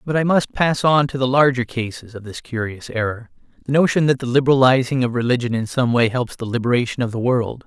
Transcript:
But I must pass on to the larger cases of this curious error. The notion that the liberalizing of religion in some way helps the liberation of the world.